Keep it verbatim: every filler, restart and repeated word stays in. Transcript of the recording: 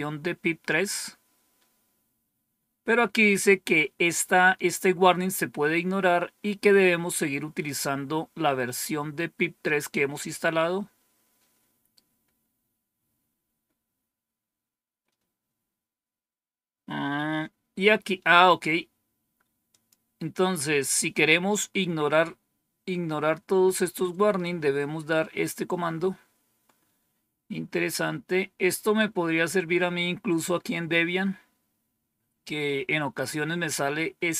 de pip tres. Pero aquí dice que esta, este warning se puede ignorar y que debemos seguir utilizando la versión de pip tres que hemos instalado. Ah, y aquí, ah, ok. Entonces, si queremos ignorar, ignorar todos estos warnings, debemos dar este comando. Interesante. Esto me podría servir a mí incluso aquí en Debian, que en ocasiones me sale